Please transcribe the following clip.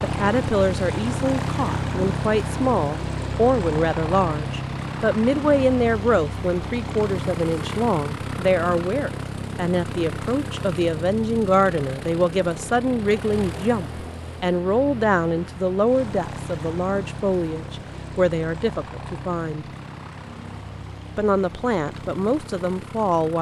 The caterpillars are easily caught when quite small or when rather large, but midway in their growth, when 3/4 of an inch long, they are wary, and at the approach of the avenging gardener they will give a sudden wriggling jump and roll down into the lower depths of the large foliage, where they are difficult to find. But on the plant, but most of them fall